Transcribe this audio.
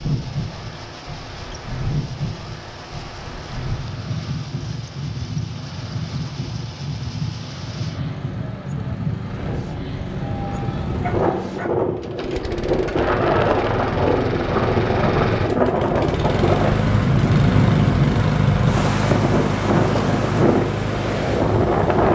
(no speech)